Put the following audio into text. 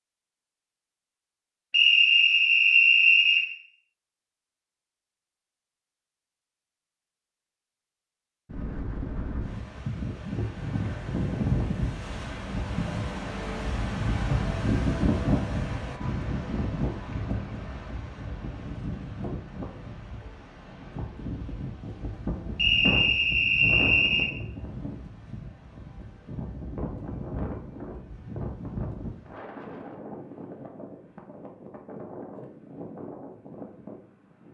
(no speech)